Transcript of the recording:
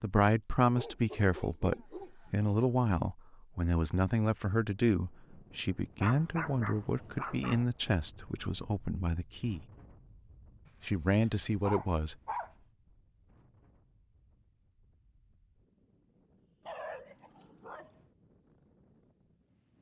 The bride promised to be careful, but in a little while, when there was nothing left for her to do, she began to wonder what could be in the chest which was opened by the key. She ran to see what it was.